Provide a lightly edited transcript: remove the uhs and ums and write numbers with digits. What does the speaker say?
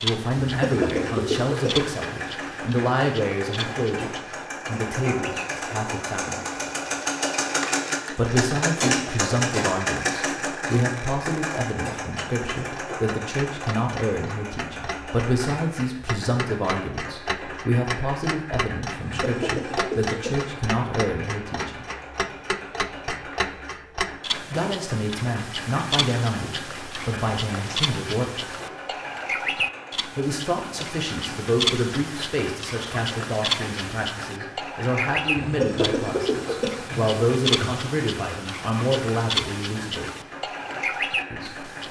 You will find them everywhere, on the shelves of booksellers, in the libraries of the village, on the tables of happy families. But besides these presumptive arguments, we have positive evidence from Scripture that the Church cannot err in her teaching. But besides these presumptive arguments, we have positive evidence from Scripture that the Church cannot err in her teaching. God estimates men not by their numbers, but by their intended work. It was thought sufficient to devote but a brief space to such Catholic doctrines and practices as are happily admitted by Protestants, while those that are controverted by them are more elaborately elucidated.